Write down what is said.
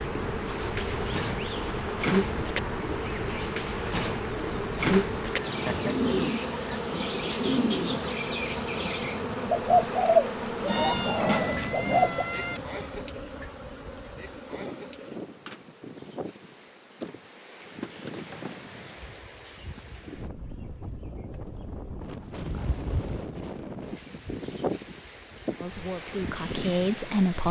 Walk through Caucades and